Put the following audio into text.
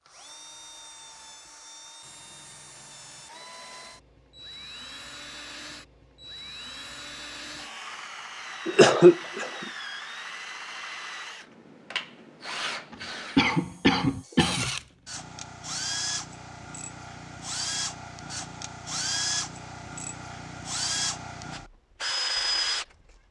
(no speech)